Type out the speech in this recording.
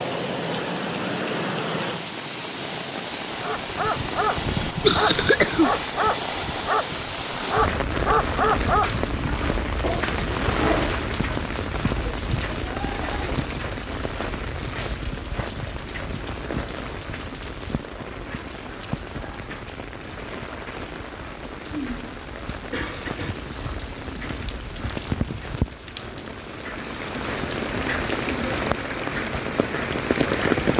(no speech)